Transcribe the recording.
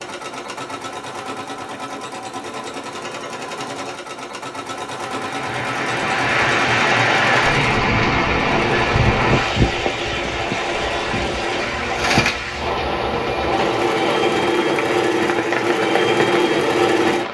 (no speech)